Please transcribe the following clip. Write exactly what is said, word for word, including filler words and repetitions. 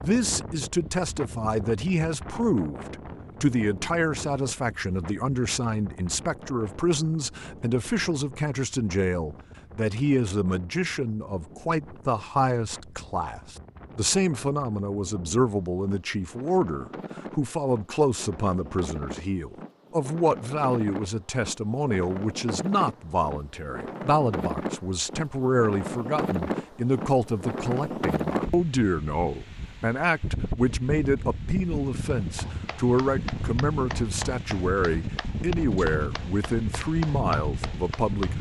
This is to testify that he has proved, to the entire satisfaction of the undersigned Inspector of Prisons and officials of Canterstone Jail, that he is a magician of quite the highest class. The same phenomena was observable in the chief warder, who followed close upon the prisoner's heel. Of what value is a testimonial which is not voluntary? Ballot box was temporarily forgotten in the cult of the collecting box. Oh dear no. An act which made it a penal offense to erect commemorative statuary anywhere within three miles of a public